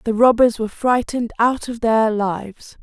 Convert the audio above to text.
The robbers were frightened out of their lives.